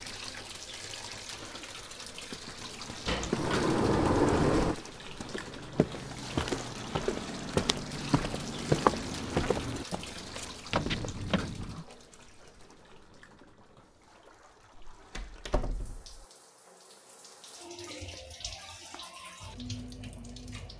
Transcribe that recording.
(no speech)